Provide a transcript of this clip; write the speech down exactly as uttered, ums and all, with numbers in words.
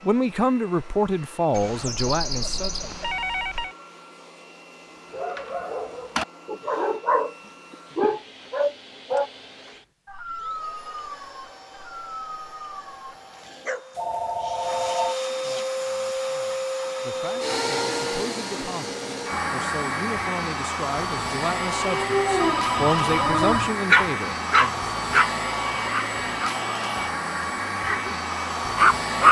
When we come to reported falls of gelatinous substance, the fact that the supposed deposits are so uniformly described as gelatinous substance forms a presumption in favor of